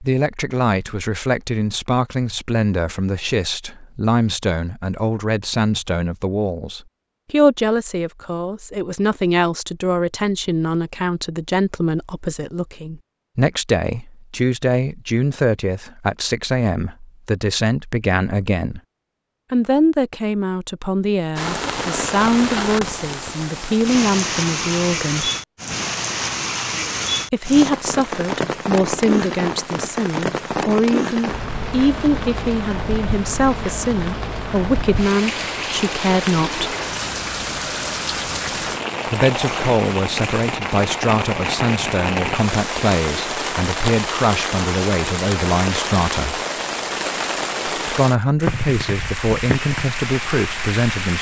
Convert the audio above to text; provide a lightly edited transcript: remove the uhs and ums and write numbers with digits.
The electric light was reflected in sparkling splendour from the schist, limestone and old red sandstone of the walls. Pure jealousy, of course. It was nothing else to draw attention on account of the gentleman opposite looking. Next day, Tuesday, June 30th, at 6 a.m, the descent began again. And then there came out upon the air the sound of voices and the pealing anthem of the organ. If he had suffered, nor sinned against the sinner, or even if he had been himself a sinner, a wicked man, she cared not. The beds of coal were separated by strata of sandstone or compact clays, and appeared crushed under the weight of overlying strata. 'Twas gone 100 paces before incontestable proofs presented themselves